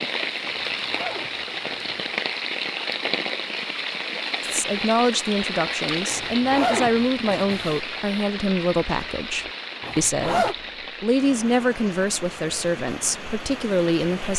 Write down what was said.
Acknowledged the introductions, and then, as I removed my own coat, I handed him the little package. He said, "Ladies never converse with their servants, particularly in the presence